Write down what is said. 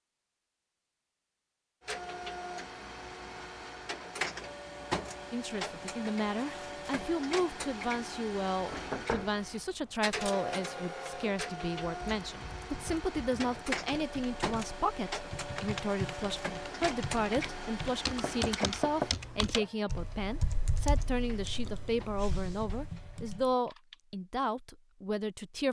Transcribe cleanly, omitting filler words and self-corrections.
Interested in the matter, I feel moved to advance you such a trifle as would scarcely be worth mentioning. But sympathy does not put anything into one's pocket, retorted Plushkin. Fred departed, and Plushkin, seating himself and taking up a pen, sat turning the sheet of paper over and over, as though in doubt whether to tear